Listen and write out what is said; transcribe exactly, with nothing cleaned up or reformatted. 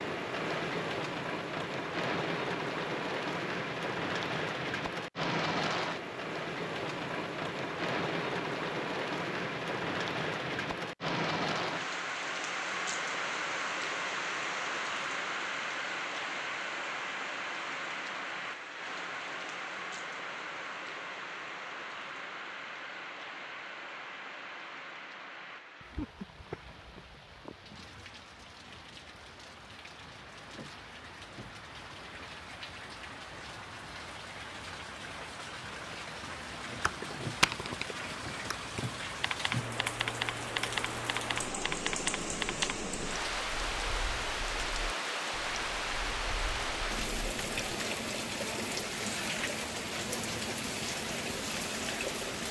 (no speech)